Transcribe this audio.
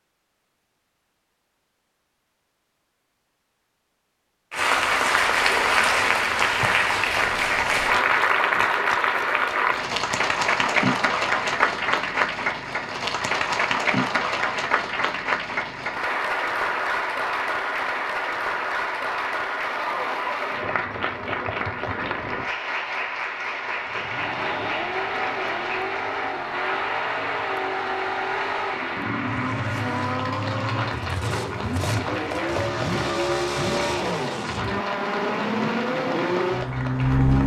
(no speech)